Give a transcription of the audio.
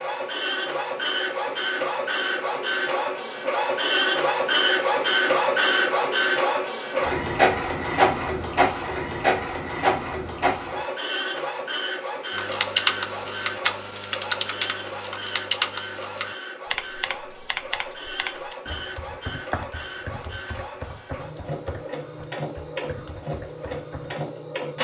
(no speech)